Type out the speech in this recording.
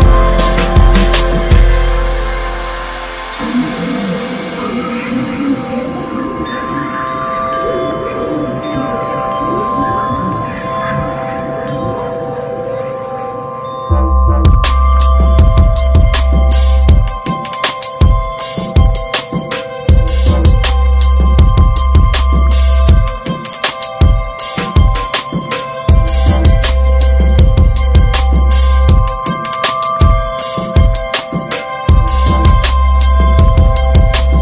(no speech)